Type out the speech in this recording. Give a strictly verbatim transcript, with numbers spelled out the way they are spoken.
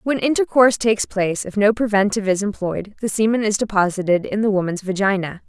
When intercourse takes place, if no preventive is employed, the semen is deposited in the woman's vagina.